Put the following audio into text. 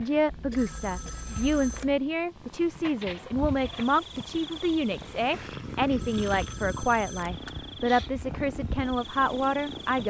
Gia Augusta. You and Smid here, the two Caesars, and we'll make the monk the chief of the eunuchs, eh? Anything you like for a quiet life. But up this accursed kennel of hot water, I go.